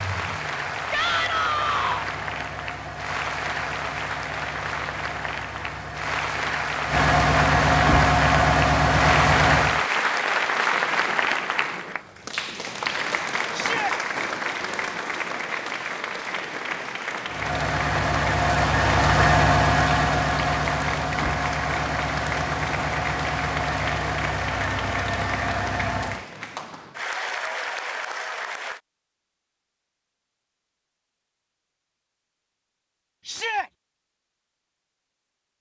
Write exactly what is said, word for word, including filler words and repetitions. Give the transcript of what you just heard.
Shit!